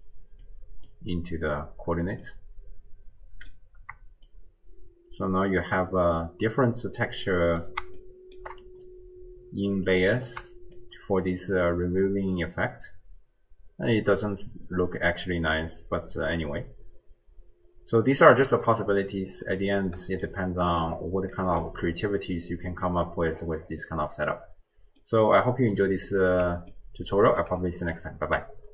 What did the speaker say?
into the coordinate. So now you have a different texture in layers for this revealing effect. It doesn't look actually nice, but anyway. So these are just the possibilities. At the end, it depends on what kind of creativities you can come up with this kind of setup. So I hope you enjoy this tutorial. I'll probably see you next time. Bye bye.